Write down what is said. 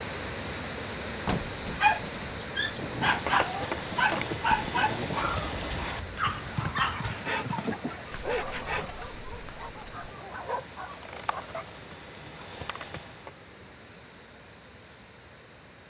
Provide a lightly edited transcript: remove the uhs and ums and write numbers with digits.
(no speech)